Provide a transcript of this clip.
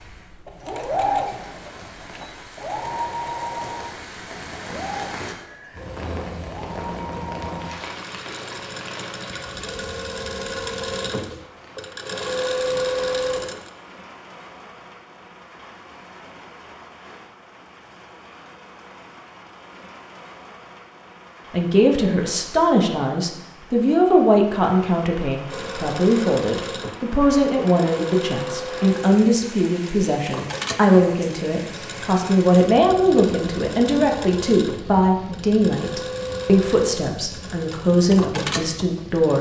and gave to her astonished eyes the view of a white cotton counterpane, properly folded, reposing at one end of the chest, in undisputed possession. "I will look into it. Cost me what it may, I will look into it, and directly too, by daylight." Footsteps and the closing of a distant door.